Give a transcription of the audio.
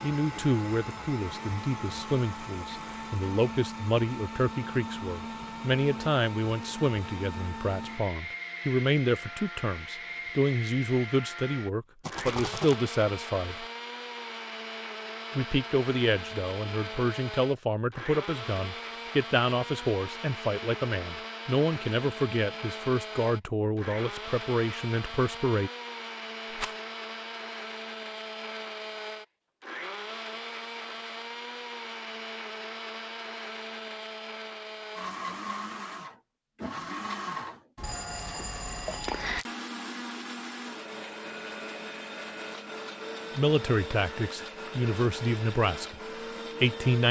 He knew, too, where the coolest and deepest swimming pools in the Locust, Muddy, or Turkey Creeks were. Many a time we went swimming together in Pratt's Pond. He remained there for 2 terms, doing his usual good steady work, but was still dissatisfied. We peeked over the edge, though, and heard Pershing tell the farmer to put up his gun, get down off his horse, and fight like a man. No one can ever forget his first guard tour with all its preparation and perspiration. Military Tactics, University of Nebraska, 1890.